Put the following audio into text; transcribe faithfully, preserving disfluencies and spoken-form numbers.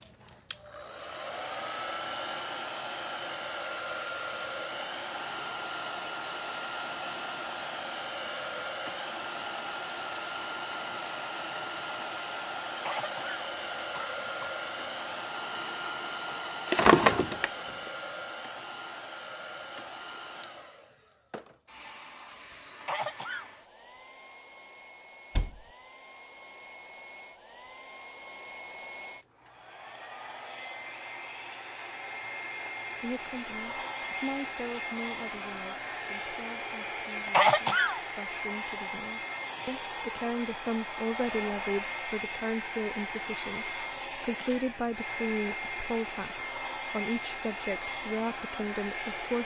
In this company, if man shows no otherwise than twelve afternoon question to the world, thus declaring the sums already levied for the current year insufficient, concluded by decreeing a poll tax on each subject throughout the kingdom of four